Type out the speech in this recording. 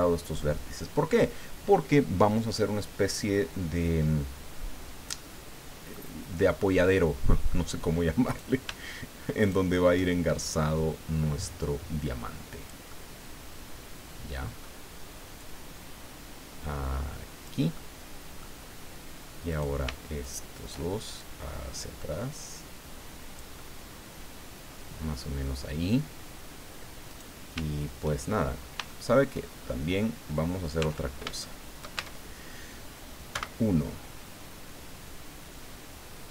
estos vértices. ¿Por qué? Porque vamos a hacer una especie de apoyadero, no sé cómo llamarle, en donde va a ir engarzado nuestro diamante. ¿Ya? Aquí. Y ahora estos dos hacia atrás. Más o menos ahí. Y pues nada, ¿sabe qué? También vamos a hacer otra cosa.